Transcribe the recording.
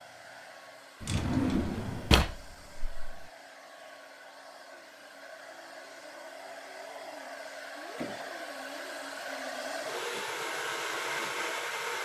(no speech)